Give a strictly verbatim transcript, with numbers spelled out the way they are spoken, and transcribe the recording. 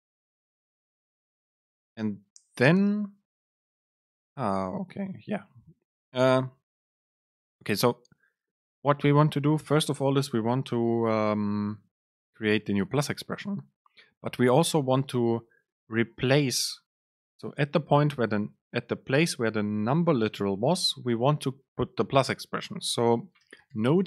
And then, ah, okay, yeah. Uh, okay, so what we want to do first of all is we want to um, create the new plus expression, but we also want to replace. So at the point where the at the place where the number literal was, we want to put the plus expression. So node